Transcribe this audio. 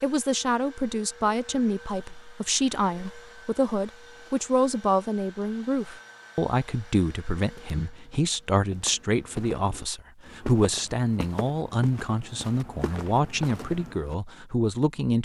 It was the shadow produced by a chimney pipe of sheet iron, with a hood, which rose above a neighboring roof. All I could do to prevent him, he started straight for the officer, who was standing all unconscious on the corner, watching a pretty girl who was looking into